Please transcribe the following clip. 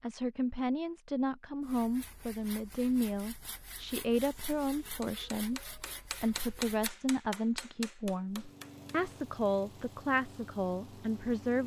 As her companions did not come home for the midday meal, she ate up her own portion and put the rest in the oven to keep warm. Classical, the classical, and preserved